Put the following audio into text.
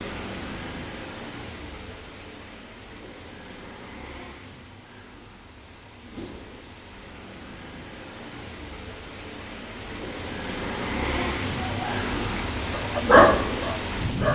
(no speech)